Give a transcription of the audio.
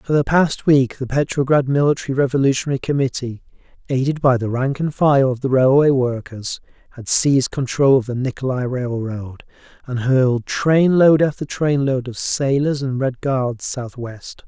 For the past week, the Petrograd Military Revolutionary Committee, aided by the rank and file of the railway workers, had seized control of the Nikolai Railroad and hurled trainload after trainload of sailors and Red Guards southwest.